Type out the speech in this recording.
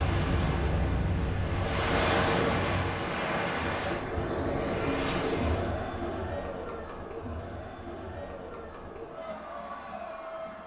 (no speech)